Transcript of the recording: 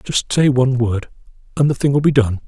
Just say one word, and the thing will be done.